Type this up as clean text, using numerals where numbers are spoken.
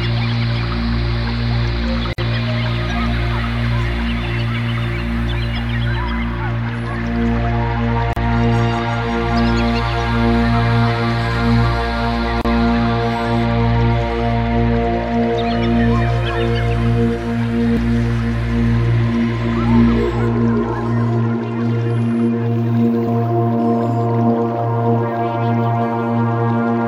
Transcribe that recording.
(no speech)